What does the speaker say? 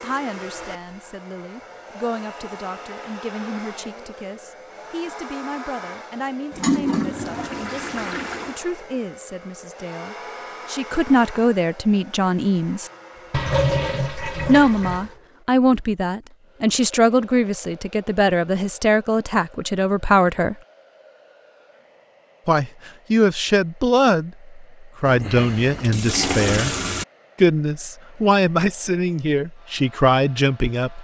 "I understand," said Lily, going up to the doctor and giving him her cheek to kiss. "He is to be my brother, and I mean to claim him as such from this moment." "The truth is," said Mrs. Dale, "she could not go there to meet John Eames." "No, mamma, I won't be that," and she struggled grievously to get the better of the hysterical attack which had overpowered her. "Why, you have shed blood!" cried Doña in despair. "Goodness, why am I sitting here?" she cried, jumping up.